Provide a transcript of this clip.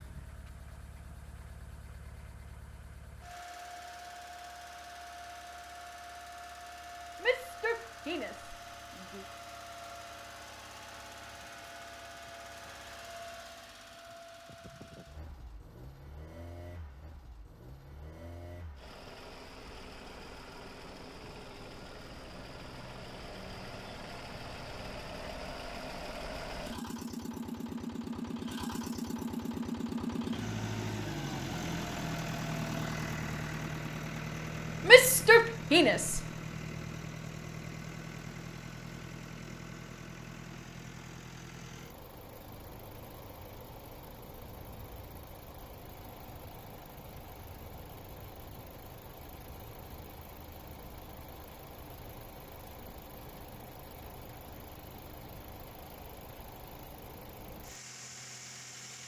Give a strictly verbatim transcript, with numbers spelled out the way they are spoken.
Mister Penis. Mister Penis.